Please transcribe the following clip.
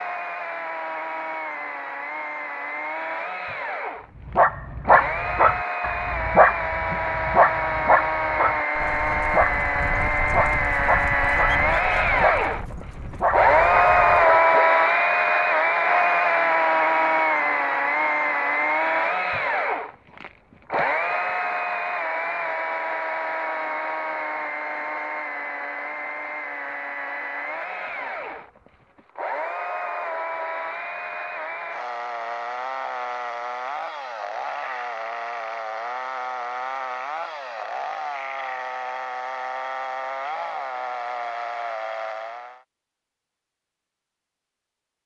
(no speech)